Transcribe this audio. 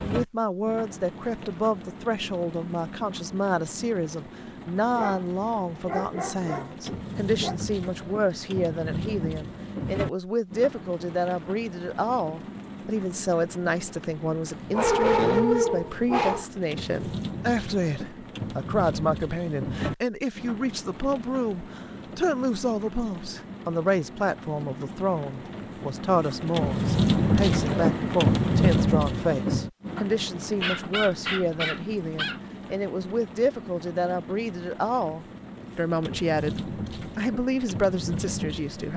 With my words, there crept above the threshold of my conscious mind a series of nigh long-forgotten sounds. Conditions seemed much worse here than at Helium, and it was with difficulty that I breathed at all. But even so, it's nice to think one was an instrument used by predestination. After it, I cried to my companion, and if you reach the pump room, turn loose all the pumps. On the raised platform of the throne was Tartarus Mors, pacing back and forth with a tense, drawn face. Conditions seemed much worse here than at Helium, and it was with difficulty that I breathed at all. After a moment she added, I believe his brothers and sisters used to.